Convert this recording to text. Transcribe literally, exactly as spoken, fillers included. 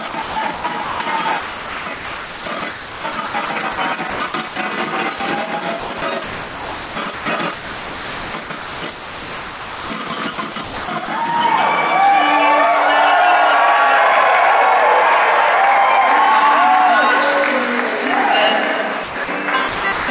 (no speech)